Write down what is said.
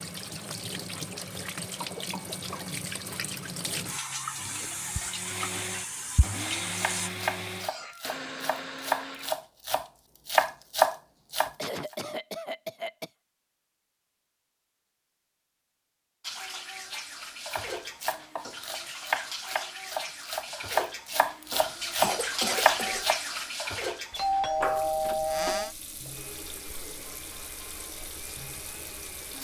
(no speech)